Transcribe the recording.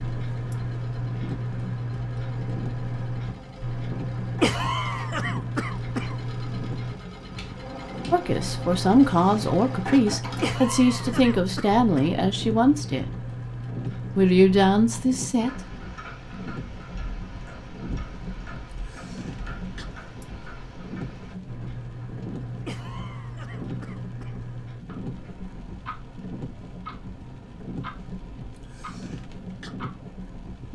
Orcus, for some cause or caprice, had ceased to think of Stanley as she once did. Will you dance this set?